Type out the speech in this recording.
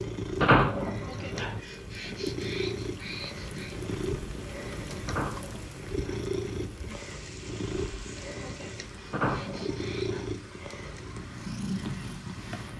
(no speech)